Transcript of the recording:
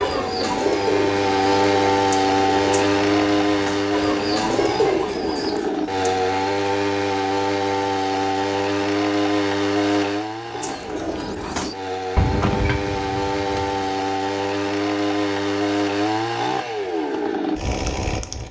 (no speech)